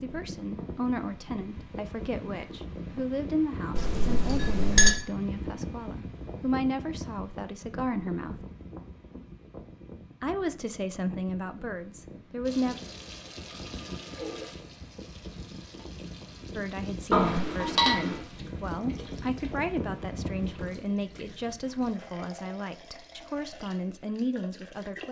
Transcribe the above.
The person, owner or tenant, I forget which, who lived in the house was an old woman named Doña Pascuala, whom I never saw without a cigar in her mouth. I was to say something about birds. There was never bird I had seen for the first time. Well, I could write about that strange bird and make it just as wonderful as I liked. Correspondence and meetings with other players.